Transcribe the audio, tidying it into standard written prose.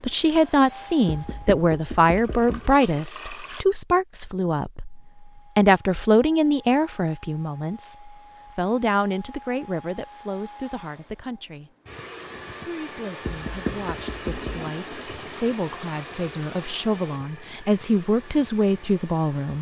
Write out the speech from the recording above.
but she had not seen that where the fire burnt brightest, 2 sparks flew up, and after floating in the air for a few moments, fell down into the great river that flows through the heart of the country. Marie Blakeney had watched the slight, sable-clad figure of Chauvelin as he worked his way through the ballroom.